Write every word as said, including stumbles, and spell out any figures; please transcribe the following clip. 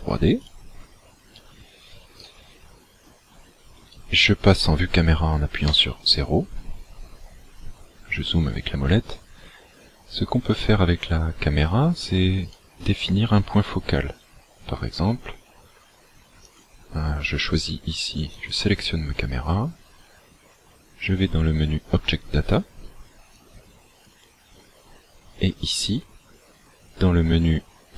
trois D. Je passe en vue caméra en appuyant sur zéro. Je zoome avec la molette. Ce qu'on peut faire avec la caméra, c'est définir un point focal. Par exemple, je choisis ici, je sélectionne ma caméra, je vais dans le menu Object Data, et ici, dans le menu